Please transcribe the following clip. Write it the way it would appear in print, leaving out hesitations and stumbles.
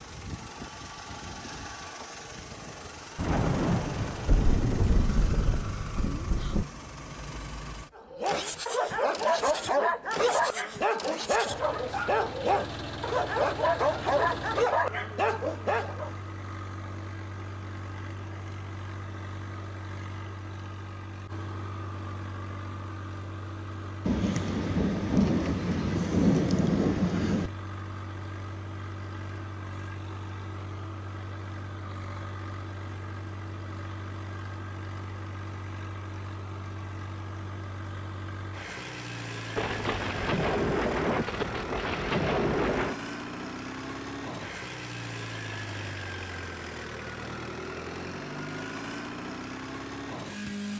(no speech)